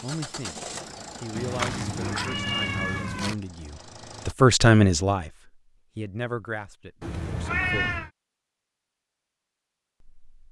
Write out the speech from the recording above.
Only think, he realizes for the first time how he has wounded you. The first time in his life. He had never grasped it before so fully.